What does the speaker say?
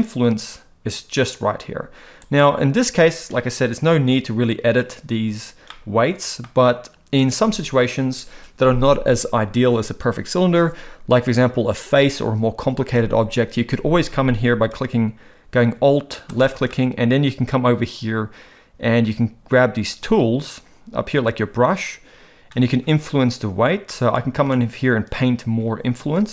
influence is just right here. Now, in this case, like I said, there's no need to really edit these weights, but in some situations that are not as ideal as a perfect cylinder, like for example, a face or a more complicated object, you could always come in here by going Alt, left clicking, and then you can come over here and you can grab these tools up here like your brush, and you can influence the weight. So I can come in here and paint more influence.